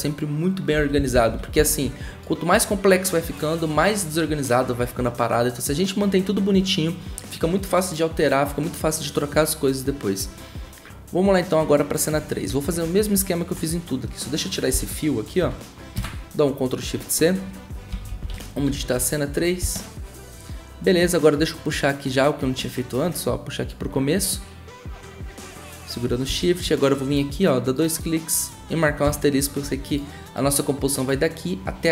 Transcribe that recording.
sempre muito bem organizado, porque assim, quanto mais complexo vai ficando, mais desorganizado vai ficando a parada. Então se a gente mantém tudo bonitinho, fica muito fácil de alterar, fica muito fácil de trocar as coisas depois. Vamos lá então agora para a cena 3. Vou fazer o mesmo esquema que eu fiz em tudo aqui, só deixa eu tirar esse fio aqui, ó. Dá um Ctrl Shift C. Vamos digitar a cena 3. Beleza, agora deixa eu puxar aqui já o que eu não tinha feito antes, ó, puxar aqui pro começo. Segurando o Shift, agora eu vou vir aqui, ó, dar 2 cliques e marcar um asterisco, porque eu sei que a nossa composição vai daqui até